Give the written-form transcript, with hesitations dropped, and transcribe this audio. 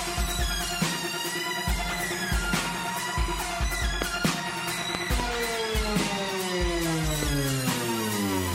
(no speech)